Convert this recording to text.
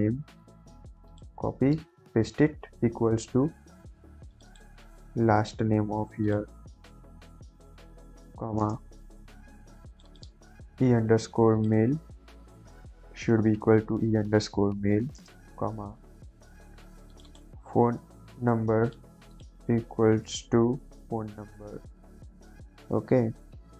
name, copy, paste it, equals to last name of year, comma, e_mail should be equal to e_mail, comma, phone number equals to phone number. Okay,